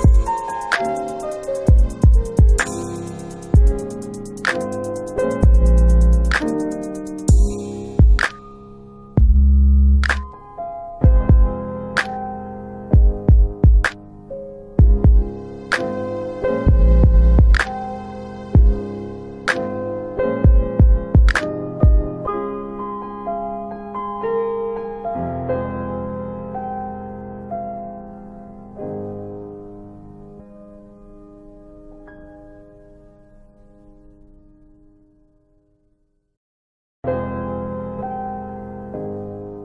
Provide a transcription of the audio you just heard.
(no speech)